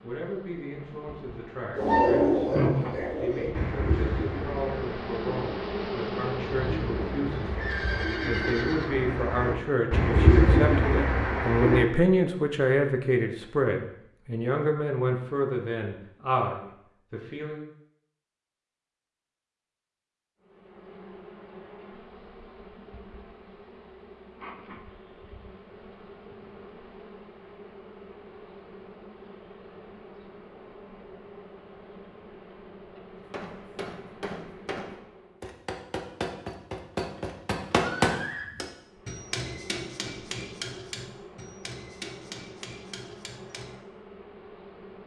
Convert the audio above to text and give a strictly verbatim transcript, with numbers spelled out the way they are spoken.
Whatever be the influence of the track, he may be consistent for altars for Rome, as our church refuses, as they would be for our church if she accepted it. And when the opinions which I advocated spread, and younger men went further than I, the feeling